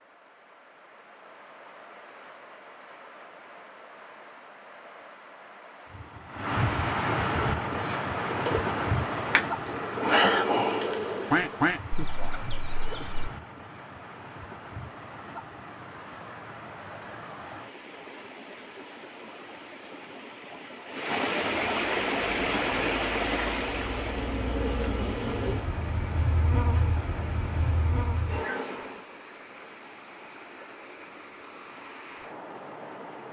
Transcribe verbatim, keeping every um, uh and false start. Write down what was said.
(no speech)